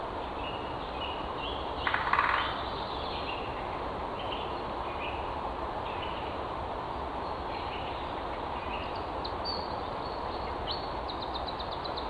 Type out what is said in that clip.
(no speech)